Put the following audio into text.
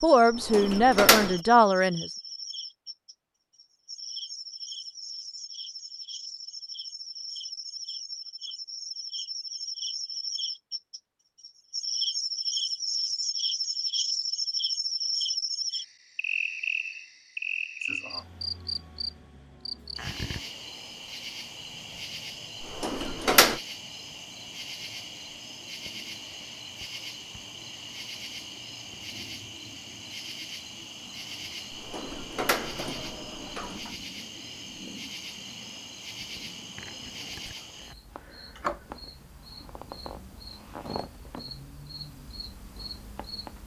Forbes, who never earned $1 in his This is on.